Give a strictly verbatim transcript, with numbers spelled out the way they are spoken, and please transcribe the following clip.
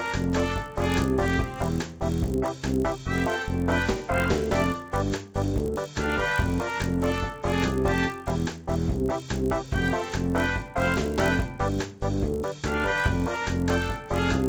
(no speech)